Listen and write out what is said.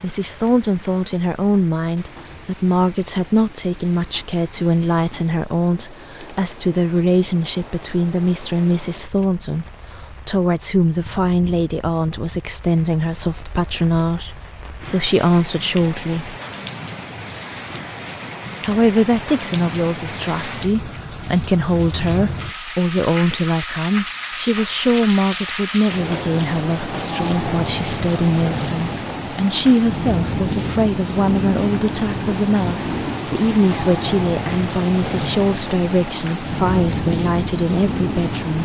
Mrs. Thornton thought in her own mind that Margaret had not taken much care to enlighten her aunt as to the relationship between the Mr. and Mrs. Thornton, towards whom the fine lady aunt was extending her soft patronage, so she answered shortly. However, that Dixon of yours is trusty, and can hold her, or your own till I come. She was sure Margaret would never regain her lost strength while she stayed in Milton, and she herself was afraid of one of her old attacks of the nerves. The evenings were chilly, and by Mrs. Shaw's directions fires were lighted in every bedroom.